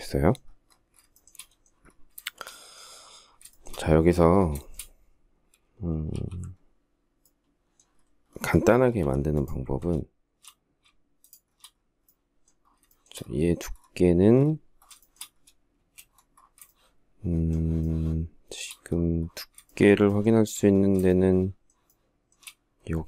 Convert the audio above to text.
됐어요? 자, 여기서 간단하게 만드는 방법은, 자, 얘 두께는 지금 두께를 확인할 수 있는 데는